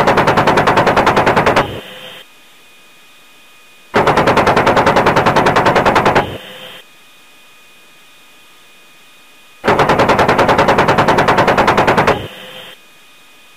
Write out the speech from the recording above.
(no speech)